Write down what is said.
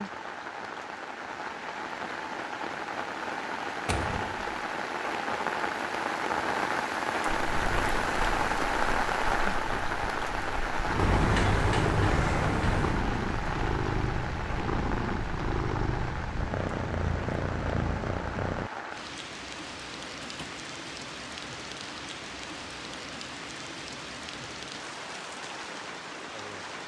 (no speech)